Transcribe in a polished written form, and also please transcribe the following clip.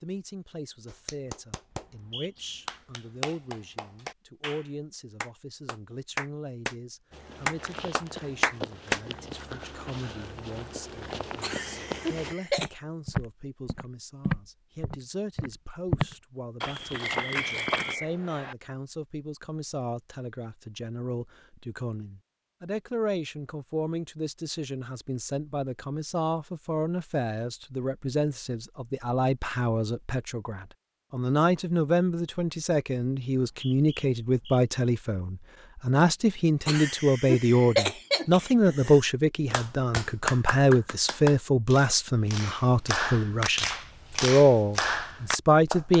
The meeting place was a theatre, in which, under the old regime, to audiences of officers and glittering ladies, amateur presentations of the latest French comedy was taking place. He had left the council of People's Commissars. He had deserted his post while the battle was raging. The same night, the Council of People's Commissars telegraphed to General Dukhonin. A declaration conforming to this decision has been sent by the Commissar for Foreign Affairs to the representatives of the Allied powers at Petrograd. On the night of November the 22nd, he was communicated with by telephone and asked if he intended to obey the order. Nothing that the Bolsheviki had done could compare with this fearful blasphemy in the heart of Holy Russia. After all, in spite of being